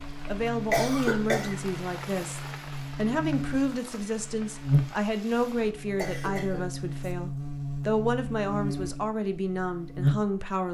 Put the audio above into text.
available only in emergencies like this. And having proved its existence, I had no great fear that either of us would fail, though one of my arms was already benumbed and hung powerless.